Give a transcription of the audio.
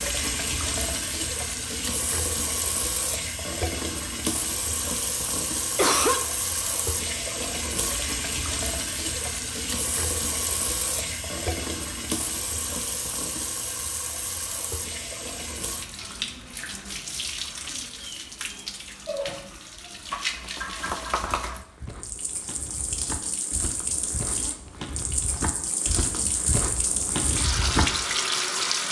(no speech)